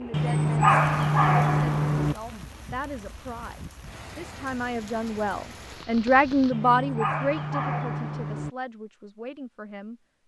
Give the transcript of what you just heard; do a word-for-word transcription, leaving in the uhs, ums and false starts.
That is a prize. This time I have done well, and dragging the body with great difficulty to the sledge which was waiting for him,